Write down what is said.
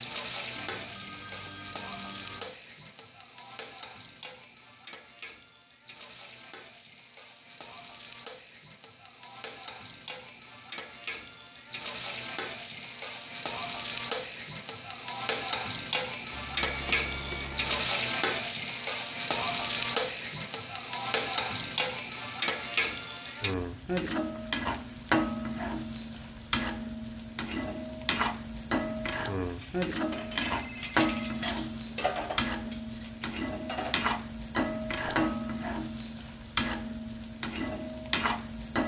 (no speech)